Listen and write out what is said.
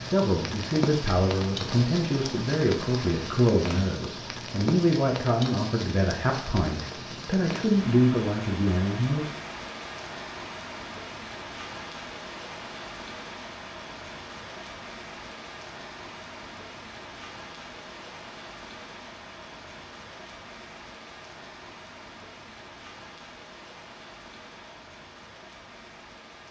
Double, you see this power roll is contemptuous but very appropriate curls and arrows, and Lily White Cotton offered to bet a half pint that I couldn't do the like again, and